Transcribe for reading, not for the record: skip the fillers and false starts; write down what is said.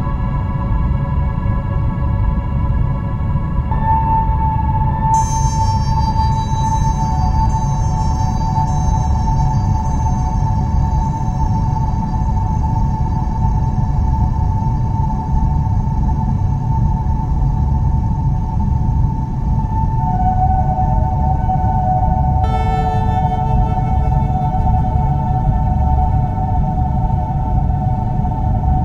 (no speech)